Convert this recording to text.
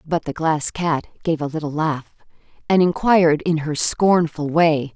But the glass cat gave a little laugh and inquired in her scornful way,